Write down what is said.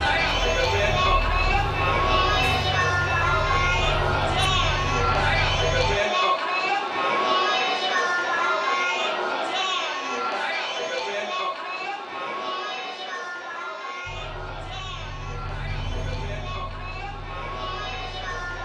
(no speech)